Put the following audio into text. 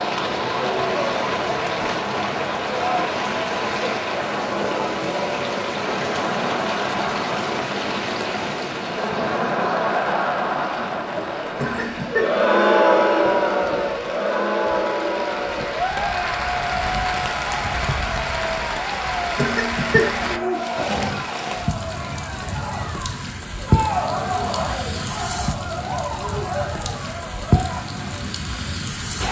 (no speech)